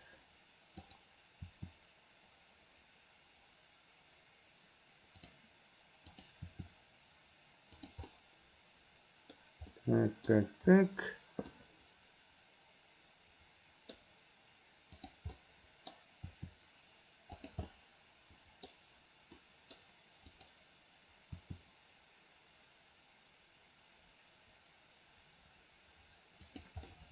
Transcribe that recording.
Так.